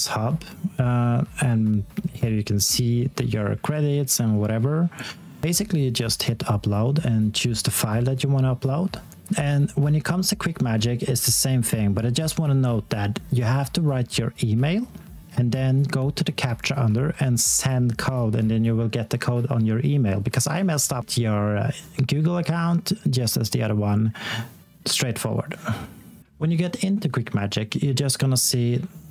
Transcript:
hub, and here you can see your credits and whatever. Basically, you just hit upload and choose the file that you want to upload. And when it comes to Quick Magic, it's the same thing, but I just want to note that you have to write your email and then go to the captcha under and send code, and then you will get the code on your email, because I messed up your Google account just as the other one. Straightforward. When you get into Quick Magic, you're just gonna see